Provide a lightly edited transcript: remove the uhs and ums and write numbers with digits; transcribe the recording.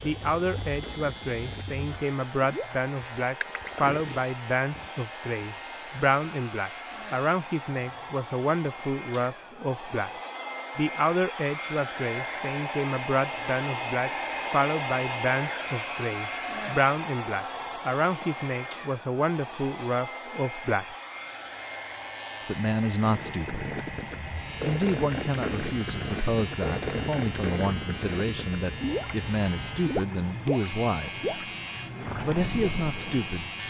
The outer edge was gray, then came a broad band of black, followed by bands of gray, brown and black. Around his neck was a wonderful ruff of black. The outer edge was gray, then came a broad band of black, followed by bands of gray, brown and black. Around his neck was a wonderful ruff of black. That man is not stupid. Indeed, one cannot refuse to suppose that, if only from the one consideration that if man is stupid, then who is wise? But if he is not stupid,